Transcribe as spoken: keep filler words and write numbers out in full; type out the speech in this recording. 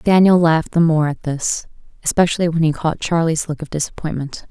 Daniel laughed the more at this, especially when he caught Charlie's look of disappointment.